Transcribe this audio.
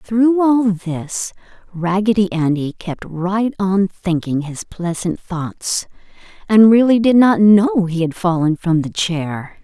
Through all this, Raggedy Andy kept right on thinking his pleasant thoughts, and really did not know he had fallen from the chair.